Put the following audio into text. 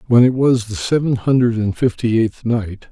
When it was the 758th night,